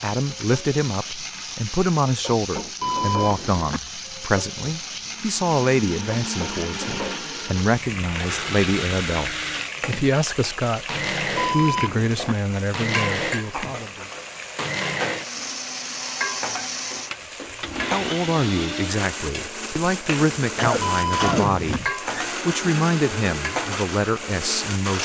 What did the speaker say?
Adam lifted him up and put him on his shoulder and walked on. Presently, he saw a lady advancing towards him and recognized Lady Arabella. If you ask a Scot, who is the greatest man that ever lived, he will probably... How old are you, exactly? He liked the rhythmic outline of her body, which reminded him of the letter S in motion.